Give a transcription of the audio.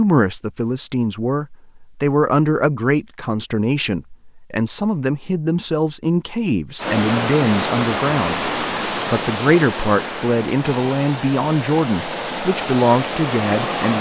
numerous the Philistines were, they were under a great consternation, and some of them hid themselves in caves and in dens underground. But the greater part fled into the land beyond Jordan, which belonged to Gad and